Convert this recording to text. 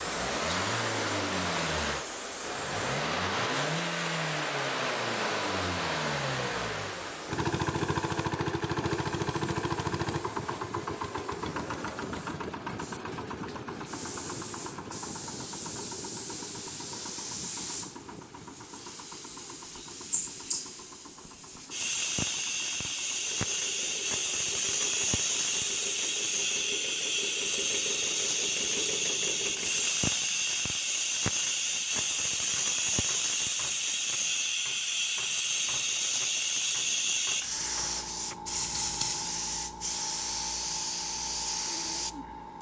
(no speech)